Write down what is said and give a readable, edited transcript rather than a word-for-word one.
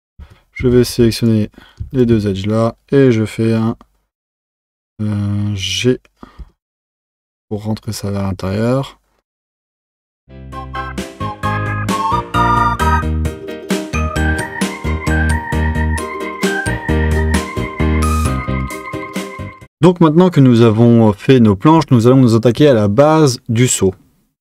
Je vais sélectionner les deux edges là et je fais un G pour rentrer ça vers l'intérieur. Donc maintenant que nous avons fait nos planches, nous allons nous attaquer à la base du seau.